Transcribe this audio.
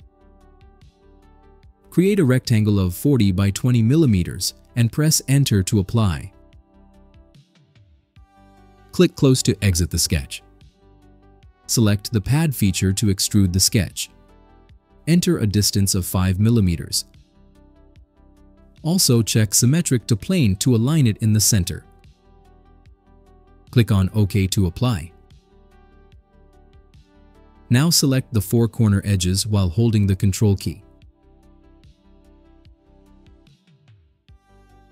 Create a rectangle of 40 by 20 mm and press Enter to apply. Click Close to exit the sketch. Select the Pad feature to extrude the sketch. Enter a distance of 5 mm. Also check Symmetric to Plane to align it in the center. Click on OK to apply. Now select the 4 corner edges while holding the Control key.